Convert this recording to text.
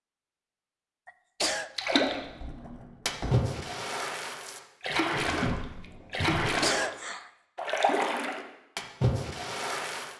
(no speech)